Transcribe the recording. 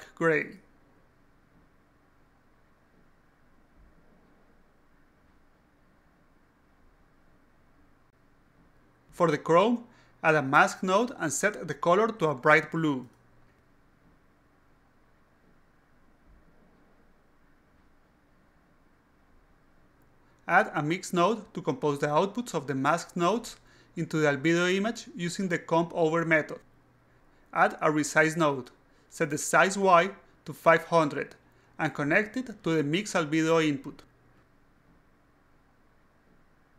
Great. For the chrome, add a mask node and set the color to a bright blue. Add a mix node to compose the outputs of the masked nodes into the albedo image using the comp over method. Add a resize node, set the size Y to 500 and connect it to the mix albedo input.